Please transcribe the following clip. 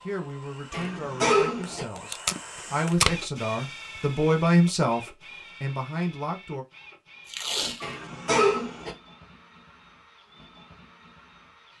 Here we were returned to our respective cells. I with Exodar, the boy by himself, and behind locked door.